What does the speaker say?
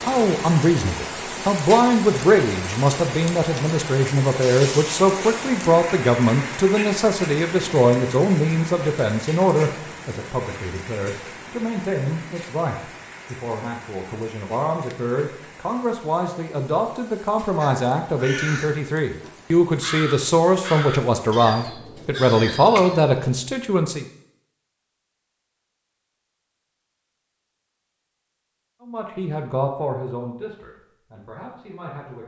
How unreasonable, how blind with rage must have been that administration of affairs which so quickly brought the government to the necessity of destroying its own means of defense in order, as it publicly declared, to maintain its right. Before an actual collision of arms occurred, Congress wisely adopted the Compromise Act of 1833. You could see the source from which it was derived. It readily followed that a constituency how much he had got for his own district, and perhaps he might have to